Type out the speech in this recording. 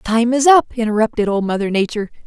"Time is up," interrupted Old Mother Nature.